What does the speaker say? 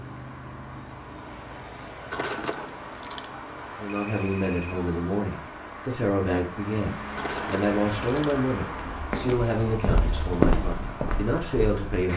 Not having met at home in the morning, the ferromag began, and I lost all my money. Still having accounted for my partner, did not fail to pay